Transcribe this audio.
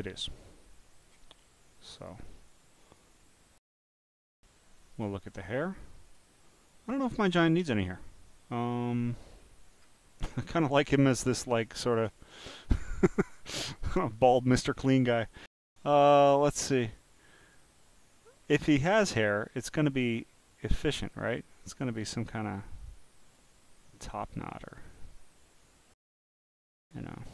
it is. So we'll look at the hair. I don't know if my giant needs any hair. I kind of like him as this, like, sort of bald Mr. Clean guy. Let's see. If he has hair, it's going to be efficient, right? It's going to be some kind of top knot or, you know.